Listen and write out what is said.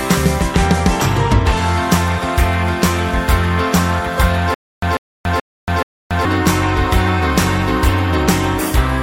(no speech)